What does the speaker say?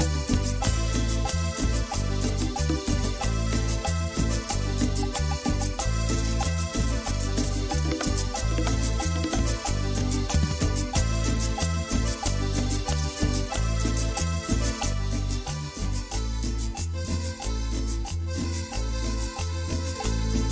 (no speech)